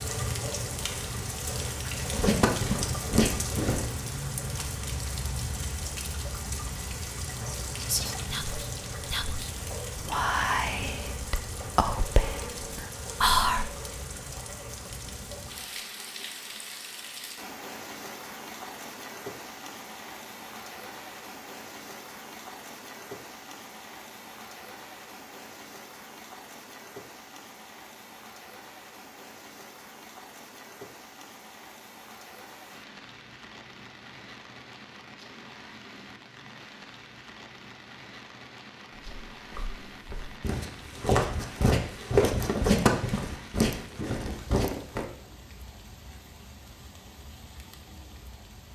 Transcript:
(no speech)